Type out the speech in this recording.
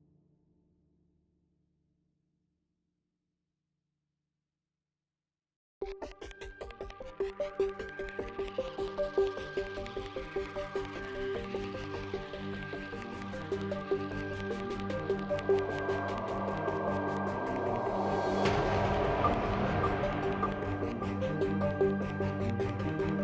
(no speech)